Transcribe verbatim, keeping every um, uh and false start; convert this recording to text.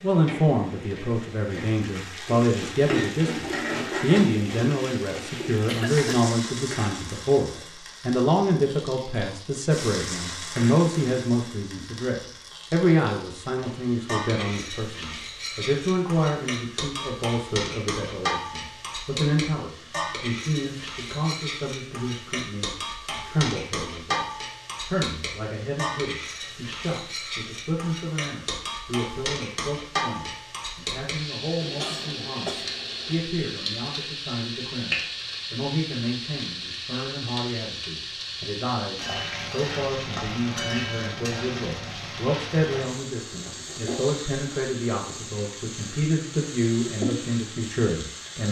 Well informed of the approach of every danger, while it is yet at a distance, the Indian generally rests secure under his knowledge of the signs of the forest, and the long and difficult paths that separate him from those he has most reason to dread. Every eye was simultaneously bent on his person, as if to inquire into the truth or falsehood of the declaration. With an intelligence and keenness that caused the subject of his scrutiny to tremble for a moment. Turning like a heavy twig, he shot with the swiftness of an animal through a film of close flame, and passing the whole multitude harmless, he appeared on the opposite side of the clearing. The Mohican maintained his firm and haughty attitude, and his eyes, so far from being turned for a good look, dwelt steadily on the distance, as though it penetrated the obstacles which impeded the view and looked into futurity.